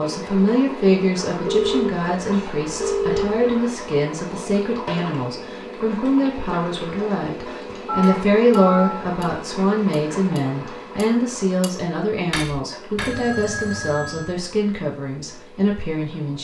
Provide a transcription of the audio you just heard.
Familiar figures of Egyptian gods and priests attired in the skins of the sacred animals from whom their powers were derived, and the fairy lore about swan maids and men, and the seals and other animals who could divest themselves of their skin coverings and appear in human